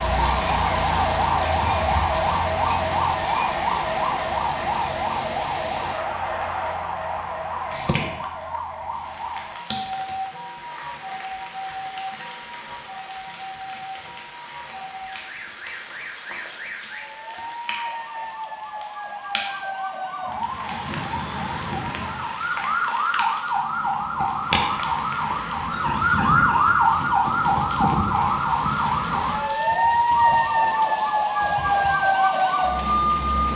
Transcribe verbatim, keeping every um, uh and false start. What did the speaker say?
(no speech)